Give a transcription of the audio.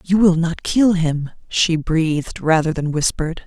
"You will not kill him," she breathed rather than whispered.